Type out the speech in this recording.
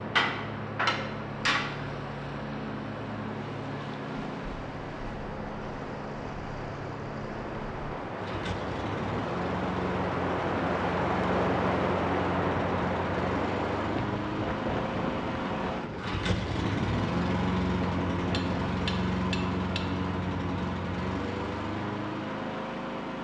(no speech)